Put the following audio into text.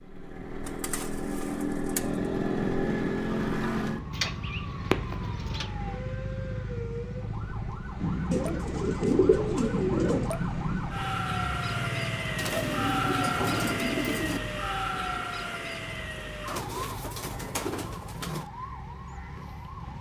(no speech)